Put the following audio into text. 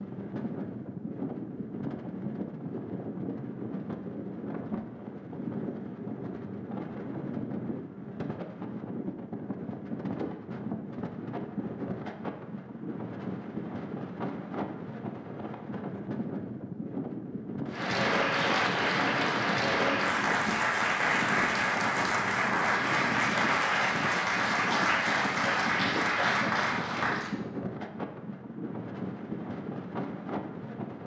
(no speech)